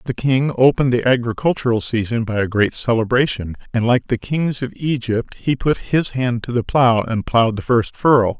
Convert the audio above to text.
The king opened the agricultural season by a great celebration, and like the kings of Egypt, he put his hand to the plow and plowed the first furrow.